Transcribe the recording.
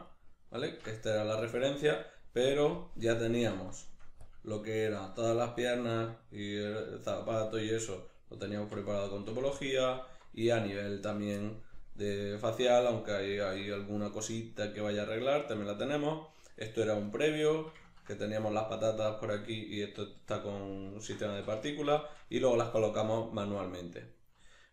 ¿vale? Esta era la referencia, pero ya teníamos lo que era todas las piernas y el zapato y eso, lo teníamos preparado con topología, y a nivel también de facial, aunque hay alguna cosita que vaya a arreglar, también la tenemos. Esto era un previo, que teníamos las patatas por aquí y esto está con un sistema de partículas, y luego las colocamos manualmente.